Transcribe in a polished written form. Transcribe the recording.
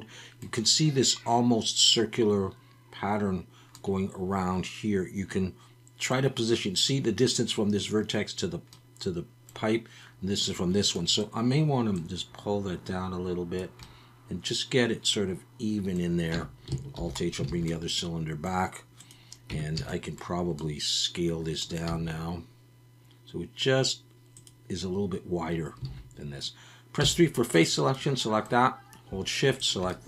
You can see this almost circular pattern going around here. You can try to position, see the distance from this vertex to the pipe, and this is from this one. So I may want to just pull that down a little bit and just get it sort of even in there. Alt-H will bring the other cylinder back, and I can probably scale this down now. So it just is a little bit wider than this. Press 3 for face selection, select that. Hold Shift, select